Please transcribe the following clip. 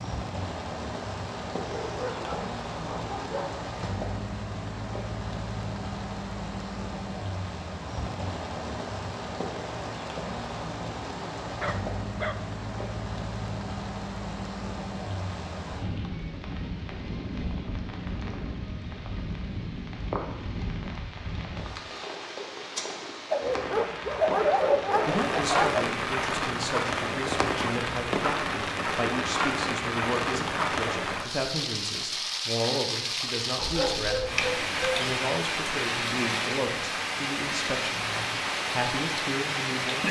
By each species where the work is accomplished without hindrances. Moreover, she does not lose her attitude, and is always prepared to move below it through the inspection line, happy with clear removal